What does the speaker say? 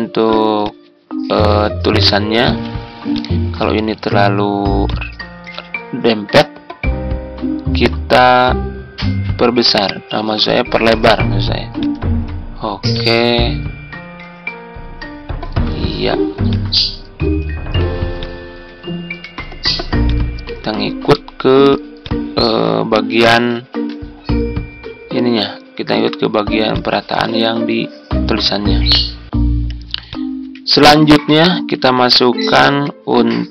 Untuk tulisannya, kalau ini terlalu dempet, kita perbesar. Nama saya perlebar, saya. Oke. Iya. Kita ngikut ke bagian ininya. Kita ikut ke bagian perataan yang di tulisannya. Selanjutnya kita masukkan untuk